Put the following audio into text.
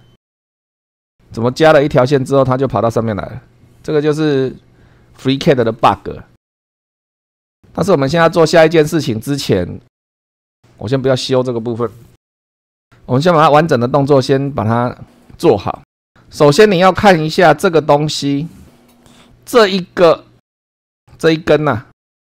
怎么加了一条线之后，它就跑到上面来了？这个就是 FreeCAD 的 bug。但是我们现在做下一件事情之前，我先不要修这个部分，我们先把它完整的动作先把它做好。首先你要看一下这个东西，这一根啊，